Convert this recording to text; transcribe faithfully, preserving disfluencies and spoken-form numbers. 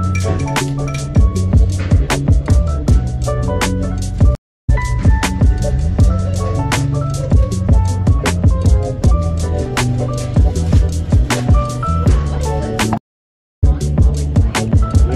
(no speech)